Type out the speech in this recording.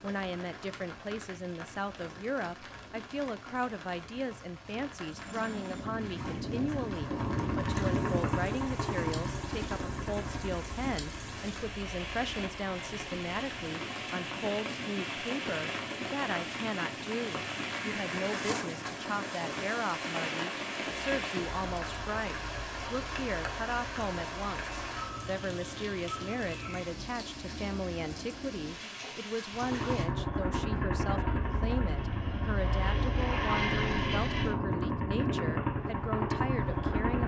When I am at different places in the south of Europe, I feel a crowd of ideas and fancies thronging upon me continually. But to unfold writing materials, take up a cold steel pen, and put these impressions down systematically, on cold, smooth paper, that I cannot do. You had no business to chop that hair off, Marty. It serves you almost right. Look here, cut off home at once. Whatever mysterious merit might attach to family antiquity, it was one which, though she herself could claim it, her adaptable, wandering, Weltbürgerliche nature had grown tired of caring